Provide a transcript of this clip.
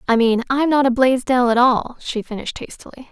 I mean, I'm not a Blaisdell at all, she finished hastily.